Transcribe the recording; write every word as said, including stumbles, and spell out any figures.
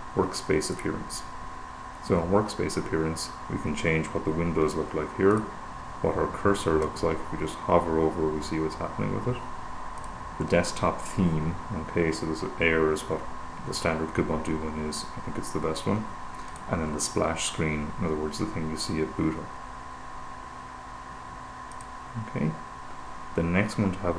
workspace appearance. So in workspace appearance, we can change what the windows look like here, what our cursor looks like. If we just hover over, we see what's happening with it. The desktop theme, okay, so this Air is what the standard Kubuntu one is. I think it's the best one. And then the splash screen, in other words, the thing you see at boot up. Okay. The next one to have